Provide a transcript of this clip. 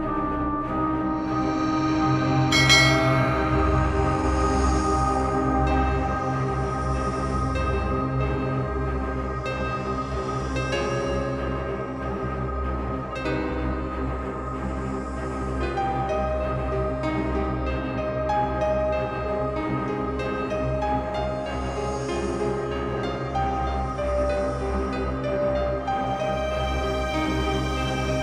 (no speech)